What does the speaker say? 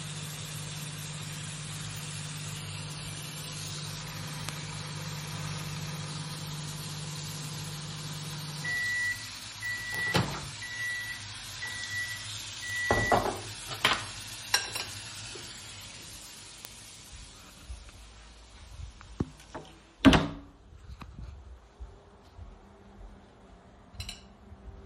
(no speech)